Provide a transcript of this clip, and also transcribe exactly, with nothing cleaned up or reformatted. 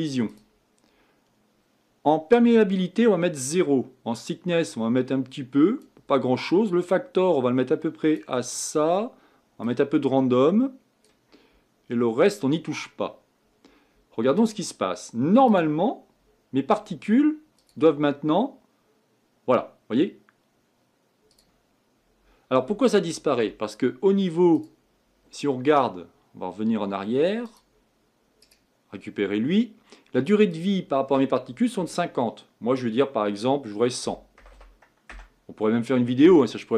collision. En perméabilité, on va mettre zéro. En thickness, on va mettre un petit peu, pas grand chose. Le factor, on va le mettre à peu près à ça. On va mettre un peu de random. Et le reste, on n'y touche pas. Regardons ce qui se passe. Normalement, mes particules doivent maintenant... Voilà, vous voyez? Alors pourquoi ça disparaît? Parce qu'au niveau, si on regarde, on va revenir en arrière, récupérer lui. La durée de vie par rapport à mes particules sont de cinquante. Moi je veux dire par exemple, je voudrais cent. On pourrait même faire une vidéo, hein, ça je pourrais